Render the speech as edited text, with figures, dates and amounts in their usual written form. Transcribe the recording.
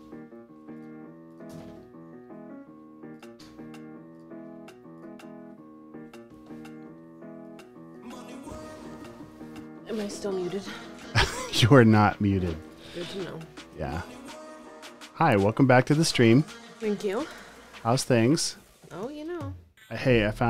Am I still muted? You are not muted. Good to know. Yeah. Hi, welcome back to the stream. Thank you. How's things? Oh, you know. Hey, I found